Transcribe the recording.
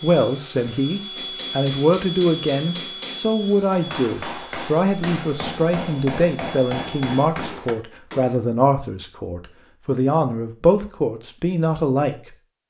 "Well," said he, "an it were to do again, so would I do, for I had liefer strife and debate fell in King Mark's court rather than Arthur's court, for the honour of both courts be not alike."